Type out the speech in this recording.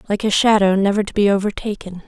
like a shadow never to be overtaken.